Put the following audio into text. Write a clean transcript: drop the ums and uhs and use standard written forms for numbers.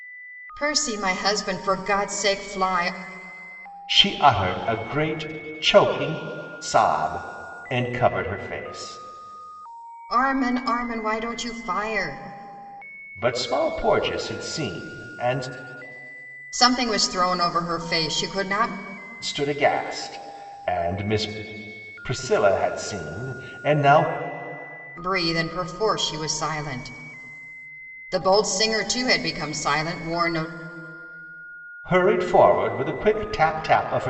"Percy, my husband, for God's sake fly!" She uttered a great, choking sob and covered her face. Armin, Armin, why don't you fire?" But Small Porges had seen, and something was thrown over her face. She could not stood aghast, and Miss Priscilla had seen, and now breathe, and perforce she was silent. The bold singer, too, had become silent, wore no hurried forward with a quick tap-tap of